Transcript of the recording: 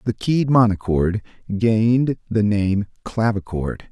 The keyed monochord gained the name clavichord.